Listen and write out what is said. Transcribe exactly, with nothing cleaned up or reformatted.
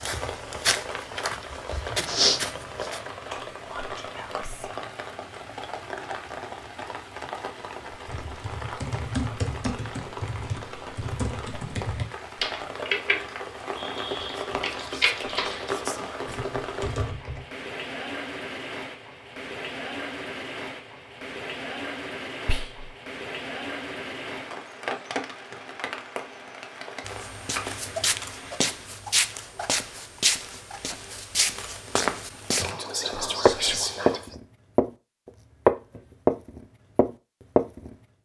(no speech)